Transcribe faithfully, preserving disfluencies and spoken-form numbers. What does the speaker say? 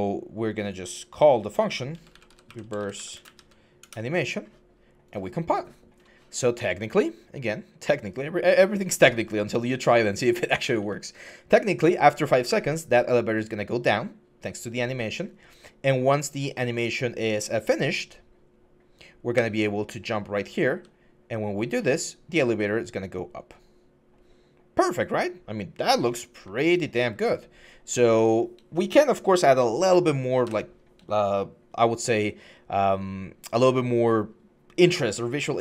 we're gonna just call the function reverse animation, and we compile. So technically, again, technically, everything's technically until you try it and see if it actually works. Technically, after five seconds, that elevator is gonna go down thanks to the animation. And once the animation is uh, finished, we're gonna be able to jump right here. And when we do this, the elevator is gonna go up. Perfect, right? I mean, that looks pretty damn good. So we can, of course, add a little bit more, like, uh, I would say, um, a little bit more interest or visual